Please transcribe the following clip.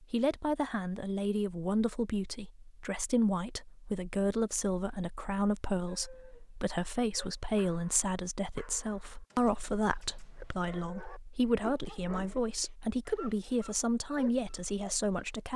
He led by the hand a lady of wonderful beauty, dressed in white, with a girdle of silver and a crown of pearls, but her face was pale and sad as death itself. "Far off for that," replied Long. "He would hardly hear my voice, and he couldn't be here for some time yet, as he has so much to carry."